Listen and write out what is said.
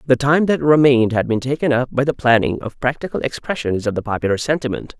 The time that remained had been taken up by the planning of practical expressions of the popular sentiment.